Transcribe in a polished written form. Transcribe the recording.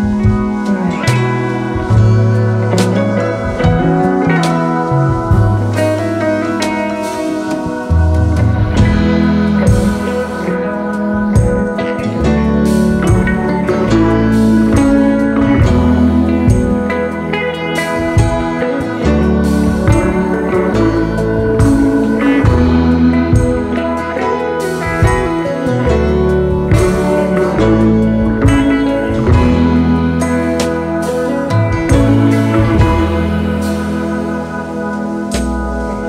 (no speech)